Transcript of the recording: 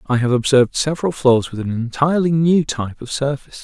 I have observed several flaws with an entirely new type of surface.